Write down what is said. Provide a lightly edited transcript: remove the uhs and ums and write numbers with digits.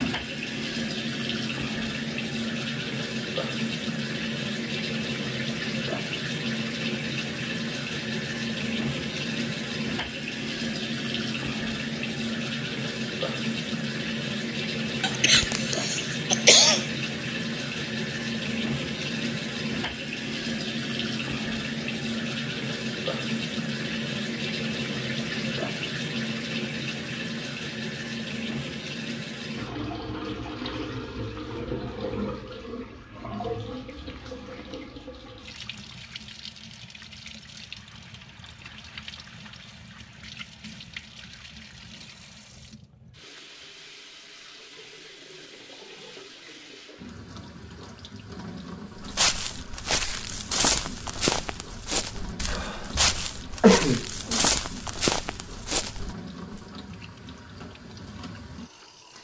(no speech)